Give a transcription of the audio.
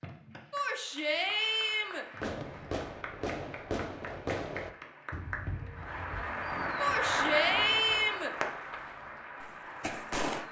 For shame! For shame!